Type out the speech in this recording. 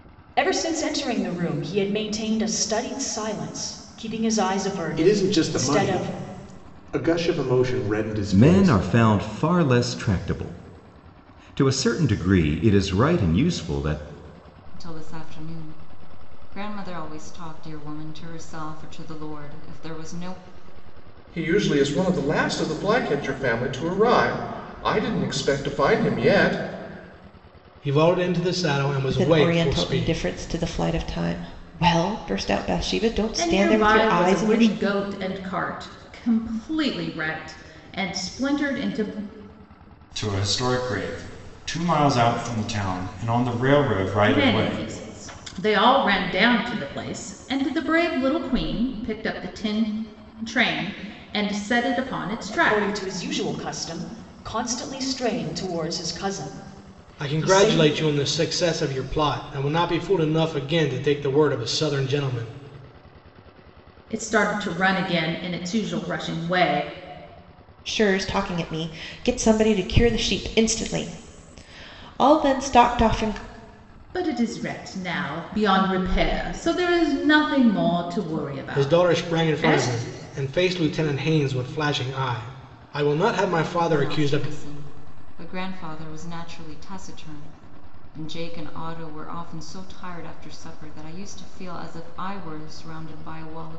Ever since entering the room, he had maintained a studied silence, keeping his eyes averted. It isn't just the money. A gush of emotion reddened his face. Men are found far less tractable. To a certain degree, it is right and useful that... Until this afternoon. Grandmother always talked, dear woman, to herself or to the Lord, if there was no... He usually is one of the last of the Flycatcher family to arrive. I didn't expect to find him yet. He vaulted into the saddle and was awake full speed. With an oriental indifference to the flight of time. Well, burst out Bathsheba, don't stand there with your eyes in your... And nearby was a wooden goat and cart, completely wrecked and splintered into... To a historic grave, 2 miles out from the town and on the railroad right away. They all ran down to the place, and the brave little queen picked up the tin train and set it upon its track. According to his usual custom, constantly straying towards his cousin. I congratulate you on the success of your plot. I will not be fooled enough again to take the word of a southern gentleman. It started to run again in its usual rushing way. Sure's talking at me. Get somebody to cure the sheep instantly. All then stalked off and... But it is wrecked now, beyond repair, so there is nothing more to worry about. His daughter sprang in front of him and faced Lieutenant Haynes with flashing eye. I will not have my father accused of... But grandfather was naturally taciturn, and Jake and Otto were often so tired after supper that I used to feel as if I were surrounded by a wall of